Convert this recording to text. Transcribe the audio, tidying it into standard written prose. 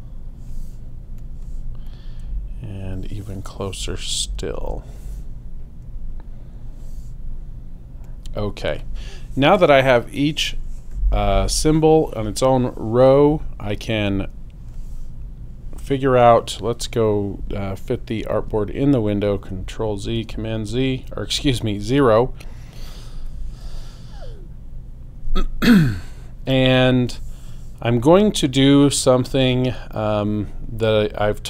And even closer still. Okay, now that I have each symbol on its own row, I can figure out, let's go fit the artboard in the window, Control Z, Command Z, or excuse me, 0. And I'm going to do something that I've